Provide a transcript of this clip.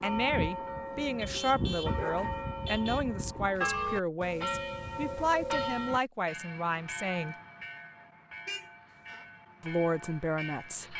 And Mary, being a sharp little girl, and knowing the Squire's queer ways, replied to him likewise in rhyme, saying: Lords and baronets,